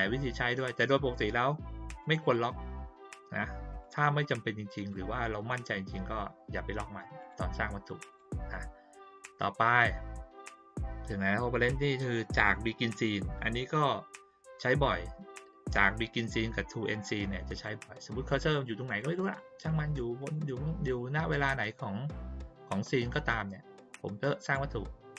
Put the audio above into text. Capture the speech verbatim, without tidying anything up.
วิธีใช้ด้วยแต่โดยปกติแล้วไม่ควรล็อกนะถ้าไม่จำเป็นจริงๆหรือว่าเรามั่นใจจริงๆก็อย่าไปล็อกมันตอนสร้างวัตถุนะต่อไปถึงไหน operand นี่คือจาก begin scene อันนี้ก็ใช้บ่อยจาก begin scene กับ to end scene เนี่ยจะใช้บ่อยสมมติ cursor อยู่ตรงไหนก็ไม่รู้ละช่างมันอยู่บนอยู่อยู่หน้าเวลาไหนของของซีนก็ตามเนี่ยผมก็สร้างวัตถุ